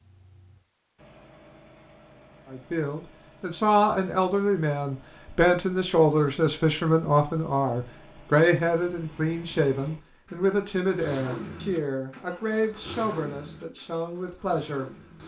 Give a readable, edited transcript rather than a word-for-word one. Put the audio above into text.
I do, and saw an elderly man, bent in the shoulders as fishermen often are, grey-headed and clean-shaven, and with a timid air, cheer a grave soberness that shone with pleasure